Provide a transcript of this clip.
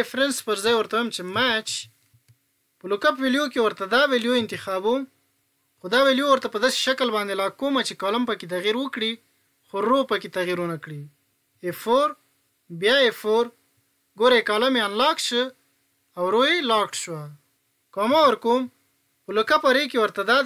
ریفرنس پر ځای ورته وایم چې ماچ په لوکپ ویلیو کې ورته دا ویلیو انتخابوم خو دا ویلیو ورته په داسې شکل باندې لاک کوم چې کالم پکې تغییر وکړي خو رو پکې تغییر ونه کړي F4 بیا F4 ګوره کالم یې انلاک شو او رو یې لاک شو کومه ورکوم په لوکپ ارې کې ورته دا